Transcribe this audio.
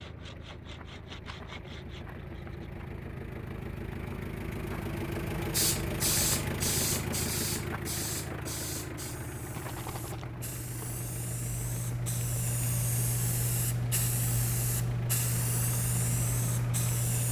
(no speech)